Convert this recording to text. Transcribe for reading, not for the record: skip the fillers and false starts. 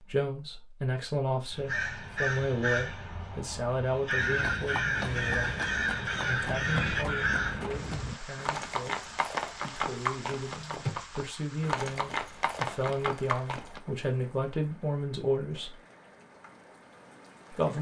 Jones, an excellent officer, formerly a lawyer, had sallied out with a reinforcement in the right, and Captain McCarty pursued the advantage and fell in with the army, which had neglected Ormond's orders.